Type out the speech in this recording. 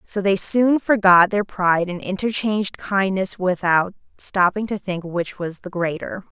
So they soon forgot their pride and interchanged kindness without stopping to think which was the greater.